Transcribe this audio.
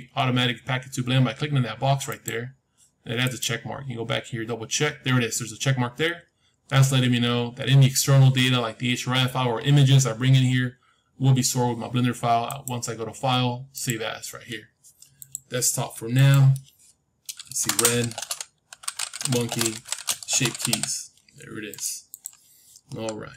automatic packet to blend by clicking on that box right there. And it adds a check mark. You go back here, double check. There it is. There's a check mark there. That's letting me know that any external data like the HRIF file or images I bring in here will be stored with my Blender file once I go to File, Save As right here. Desktop for now. Let's see, red, monkey, shape keys. There it is. All right.